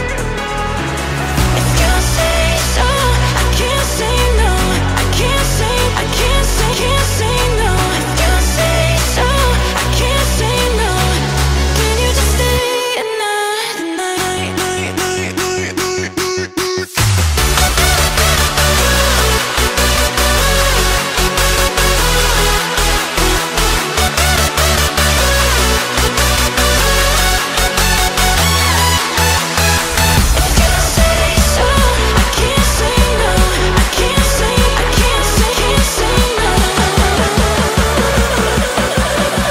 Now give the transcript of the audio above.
(no speech)